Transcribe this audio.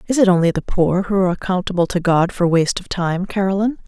Is it only the poor who are accountable to God for waste of time, Carolyn?